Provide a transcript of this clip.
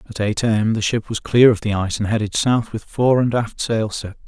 At 8 AM the ship was clear of the ice and headed south with fore and aft sail set.